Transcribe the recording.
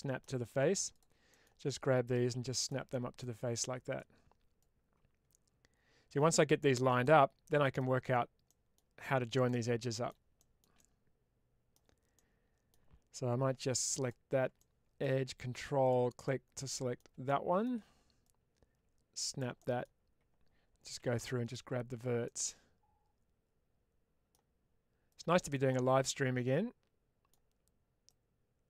snap to the face. Just grab these and just snap them up to the face like that. So once I get these lined up, then I can work out how to join these edges up. So I might just select that edge, Control click to select that one, snap that, just go through and just grab the verts. It's nice to be doing a live stream again.